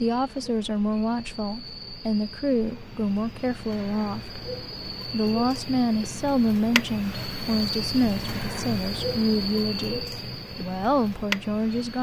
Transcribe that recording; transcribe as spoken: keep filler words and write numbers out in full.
The officers are more watchful, and the crew go more carefully aloft. The lost man is seldom mentioned, or is dismissed with a sailor's rude eulogy. Well, poor George is gone.